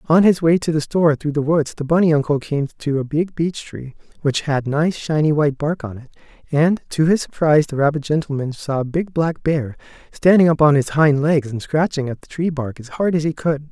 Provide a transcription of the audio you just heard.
On his way to the store through the woods, the bunny uncle came to a big beech tree, which had nice shiny white bark on it. And, to his surprise, the rabbit gentleman saw a big black bear standing up on his hind legs and scratching at the tree bark as hard as he could.